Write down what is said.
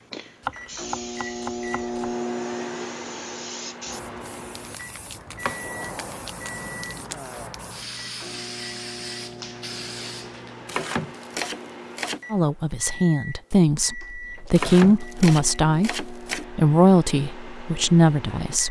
Hollow of his hand. Things. The king who must die, and royalty which never dies.